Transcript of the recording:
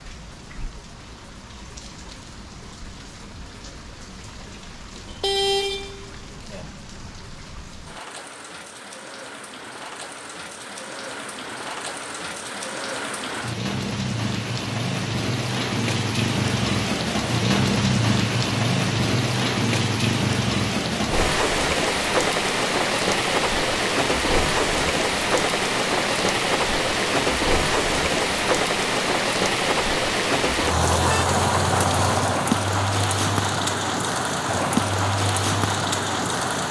(no speech)